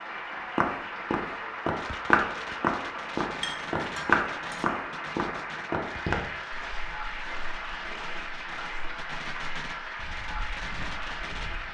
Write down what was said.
(no speech)